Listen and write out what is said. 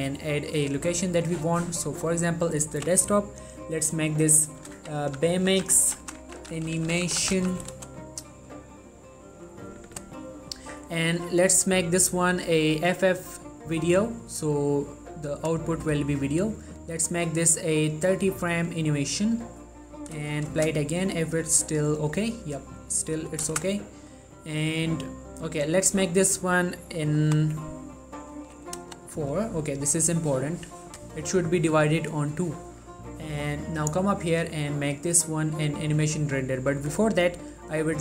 and add a location that we want. So for example, it's the desktop. Let's make this BMX animation, and let's make this one a FF video, so the output will be video. Let's make this a 30 frame animation and play it again if it's still okay. Yep, still it's okay. And okay, let's make this one in 4. Okay, this is important, it should be divided on 2. And now come up here and make this one an animation render. But before that, I would